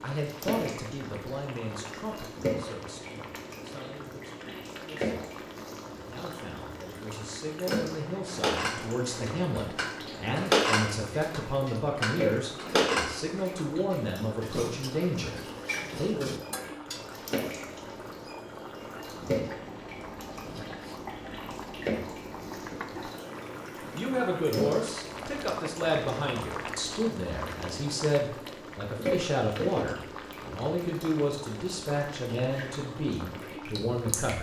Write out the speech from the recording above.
I had thought it to be the blind man's trumpet, so to speak. Now found that it was a signal from the hillside towards the hamlet, and, from its effect upon the buccaneers, a signal to warn them of approaching danger. They were... You have a good horse. Pick up this lad behind you. It stood there, as he said, like a fish out of water, and all he could do was to dispatch a man to B to warn the cover.